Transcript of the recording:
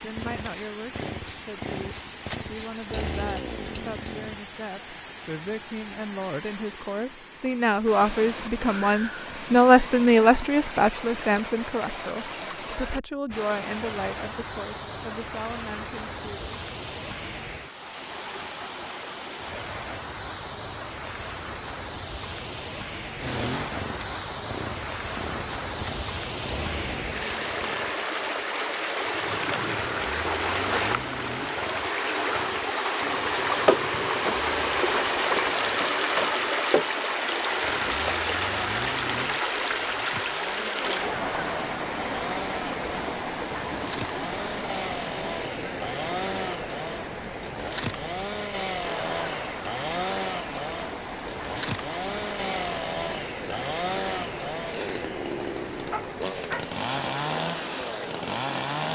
Then might not your worship could be one of those that, without fearing his death, serve their king and lord in his court? See now who offers to become one, no less than the illustrious bachelor Samson Carrasco, the perpetual joy and delight of the court of the Salamancan Theatre.